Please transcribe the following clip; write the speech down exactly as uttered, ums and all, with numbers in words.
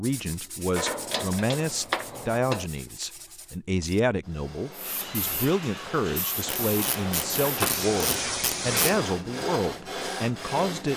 regent was Romanus Diogenes, an Asiatic noble whose brilliant courage displayed in the Seljuk Wars had dazzled the world and caused it